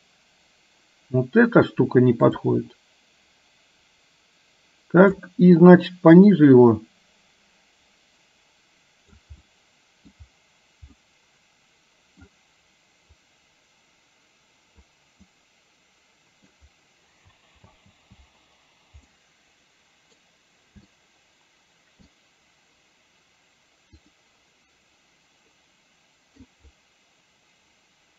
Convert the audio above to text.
Вот эта штука не подходит. Так, и значит пониже его.